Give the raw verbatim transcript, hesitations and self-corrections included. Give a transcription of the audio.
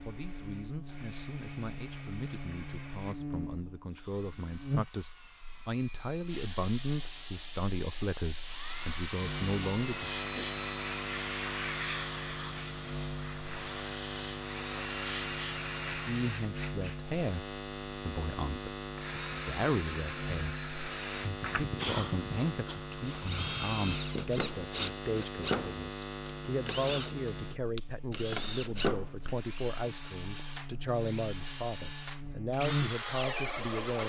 For these reasons, as soon as my age permitted me to pass from under the control of my instructors, I entirely abandoned the study of letters and resolved no longer to... He has red hair, the boy answered. Very red hair. And the picture of an anchor tattoo on his arm against us in the stagecoach business. He had volunteered to carry Pettingill's little bill for twenty-four ice creams to Charlie Martin's father, and now he had caused it to be arranged